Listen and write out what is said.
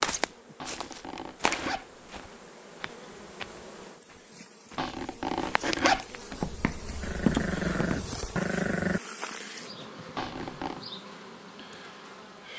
(no speech)